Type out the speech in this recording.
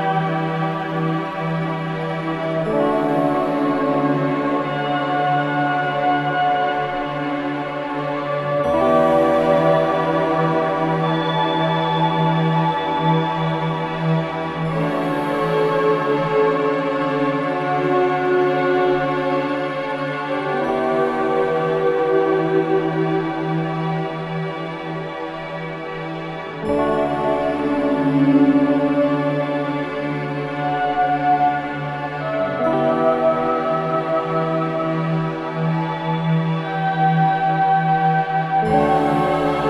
(no speech)